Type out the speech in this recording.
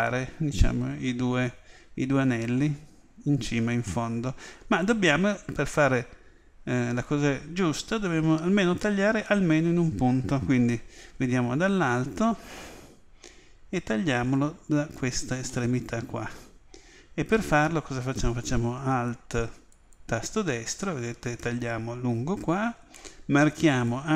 diciamo i due anelli in cima e in fondo, ma dobbiamo, per fare la cosa giusta, dobbiamo almeno tagliare almeno in un punto, quindi vediamo dall'alto e tagliamolo da questa estremità qua. E per farlo cosa facciamo? Facciamo Alt tasto destro, vedete, tagliamo lungo qua, marchiamo